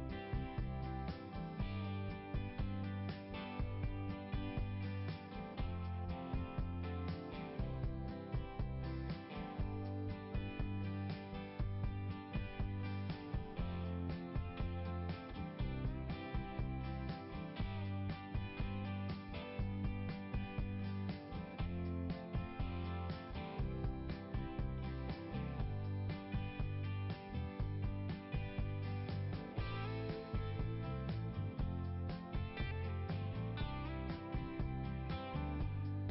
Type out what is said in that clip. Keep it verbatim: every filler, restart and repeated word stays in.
(no speech)